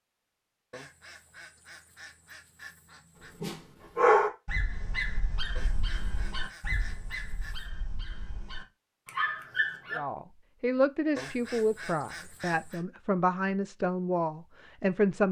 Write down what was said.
He looked at his pupil with pride, at them from behind a stone wall, and from some